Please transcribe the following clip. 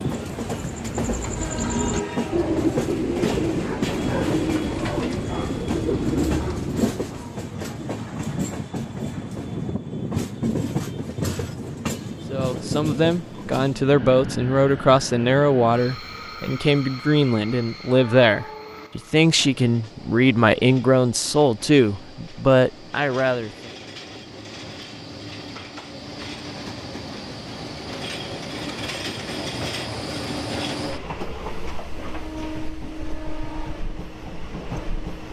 So some of them got into their boats and rowed across the narrow water and came to Greenland and lived there. She thinks she can read my ingrown soul too, but I rather think.